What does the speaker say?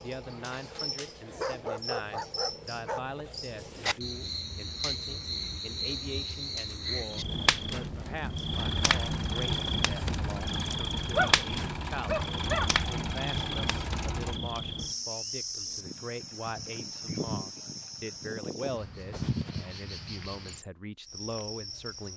The other 979 died violent deaths in duels, in hunting, in aviation, and in war, but perhaps by far the greatest death loss occurred during the age of childhood, when vast numbers of little Martians fall victim to the great white apes of Mars. Did fairly well at this, and in a few moments had reached the low encircling